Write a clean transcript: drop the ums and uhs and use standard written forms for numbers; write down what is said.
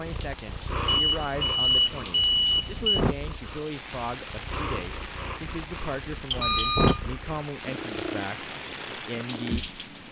22nd, he arrived on the 20th. This was arranged to Phileas Fogg of 2 days. Since his departure from London, Mecom entered the fact in the